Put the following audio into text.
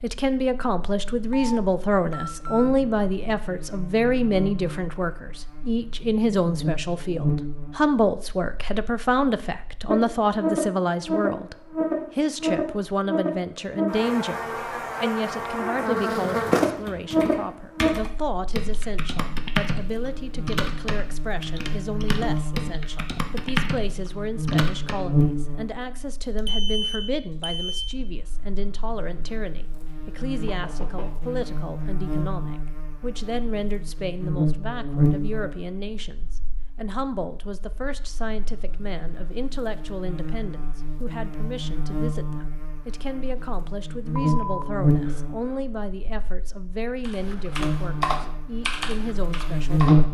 It can be accomplished with reasonable thoroughness only by the efforts of very many different workers, each in his own special field. Humboldt's work had a profound effect on the thought of the civilized world. His trip was one of adventure and danger, and yet it can hardly be called exploration proper. The thought is essential, but ability to give it clear expression is only less essential. But these places were in Spanish colonies, and access to them had been forbidden by the mischievous and intolerant tyranny, ecclesiastical, political, and economic, which then rendered Spain the most backward of European nations. And Humboldt was the first scientific man of intellectual independence who had permission to visit them. It can be accomplished with reasonable thoroughness only by the efforts of very many different workers, each in his own special field.